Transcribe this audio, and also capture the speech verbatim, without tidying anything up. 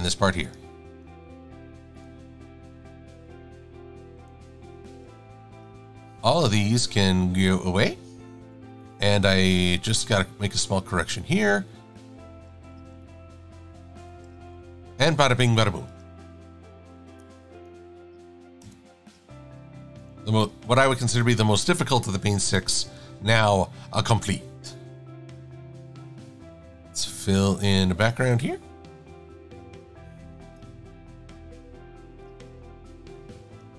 this part here. All of these can go away. And I just got to make a small correction here. And bada bing, bada boom. The mo what I would consider to be the most difficult of the paint sticks now uh, complete. Let's fill in the background here.